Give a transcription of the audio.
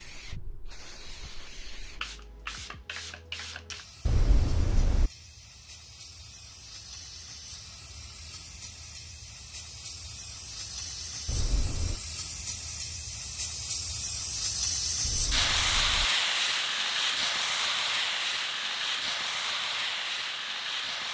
(no speech)